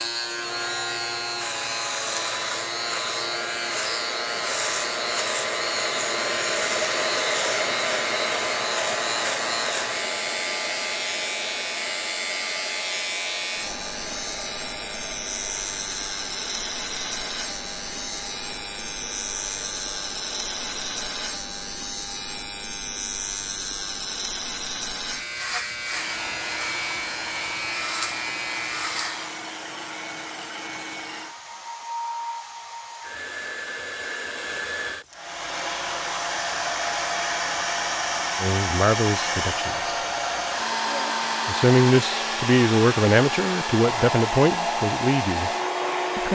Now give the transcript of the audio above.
Marvelous Productions. Assuming this to be the work of an amateur, to what definite point does it lead you?